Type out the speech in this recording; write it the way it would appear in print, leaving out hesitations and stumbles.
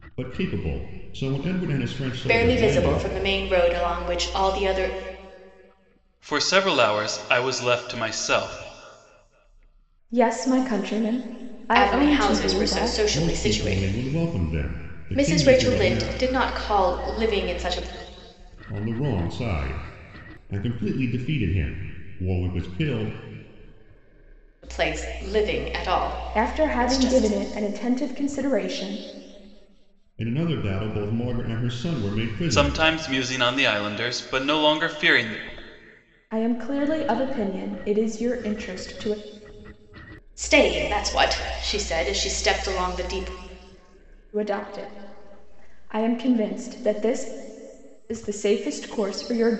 but capable. So when Edward and his French soldiers barely visible from the main road along which all the other... For several hours I was left to myself. Yes, my countrymen. Avonlea houses were so socially situated. Welcome them. Mrs. Rachel Lynde did not call living in such a... on the wrong side, and completely defeated him. Warwick was killed. Place living at all. After having given it an attentive consideration. In another battle, both Margaret and her son were made prisoners. Sometimes musing on the islanders, but no longer fearing them. I am clearly of opinion it is your interest to... Stay, that's what, she said as she stepped along the deep... to adopt it. I am convinced that this is the safest course for your...